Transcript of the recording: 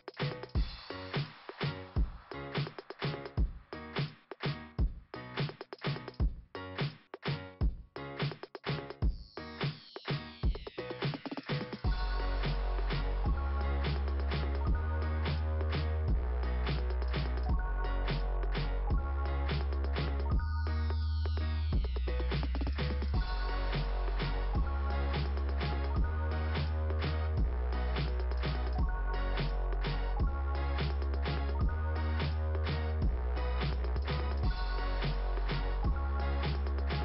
(no speech)